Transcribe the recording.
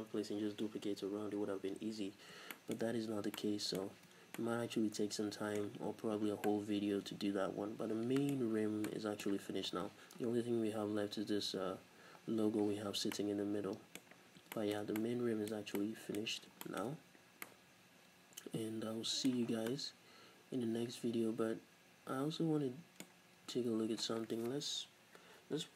place and just duplicate around, it would have been easy, but that is not the case. So it might actually take some time, or probably a whole video to do that one. But the main rim is actually finished now. The only thing we have left is this logo we have sitting in the middle. But yeah, the main rim is actually finished now, and I'll see you guys in the next video. But I also want to take a look at something. Let's